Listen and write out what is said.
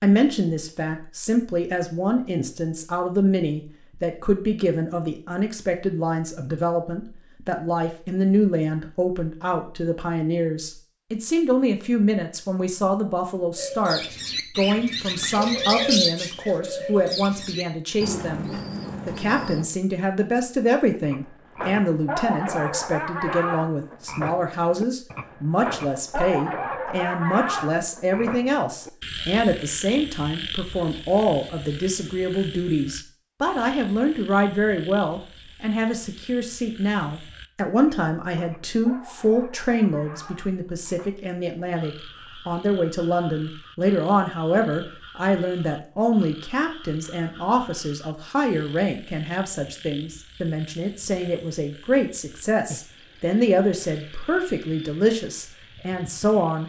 I mention this fact simply as one instance out of the many that could be given of the unexpected lines of development that life in the new land opened out to the pioneers. It seemed only a few minutes when we saw the buffalo start, going from some of the men, of course, who at once began to chase them. The captains seem to have the best of everything, and the lieutenants are expected to get along with smaller houses, much less pay, and much less everything else, and at the same time perform all of the disagreeable duties. But I have learned to ride very well, and have a secure seat now. At one time I had 2 full trainloads between the Pacific and the Atlantic on their way to London. Later on, however, I learned that only captains and officers of higher rank can have such things, to mention it, saying it was a great success. Then the other said perfectly delicious, and so on.